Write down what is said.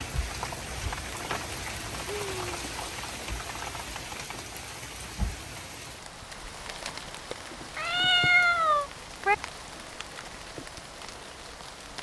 (no speech)